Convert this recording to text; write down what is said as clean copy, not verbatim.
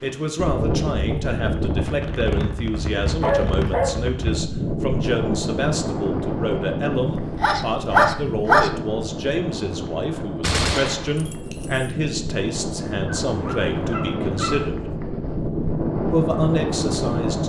It was rather trying to have to deflect their enthusiasm at a moment's notice from Joan Sebastopol to Rhoda Elam, but after all it was James's wife who was in question, and his tastes had some claim to be considered. Of unexercised